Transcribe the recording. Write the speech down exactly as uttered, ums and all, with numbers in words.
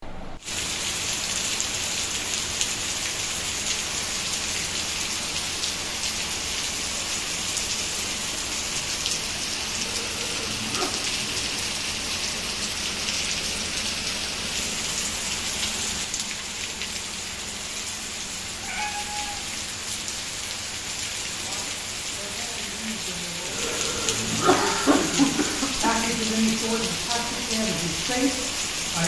Any sort of plastic damage is safe. I